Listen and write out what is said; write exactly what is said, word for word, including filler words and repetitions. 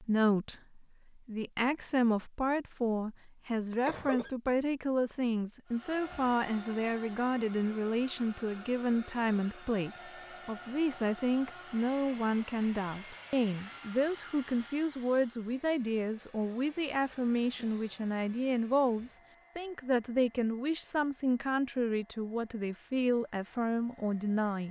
Note: the axiom of Part four has reference to particular things in so far as they are regarded in relation to a given time and place. Of this, I think, no one can doubt. Again, those who confuse words with ideas, or with the affirmation which an idea involves, think that they can wish something contrary to what they feel, affirm, or deny.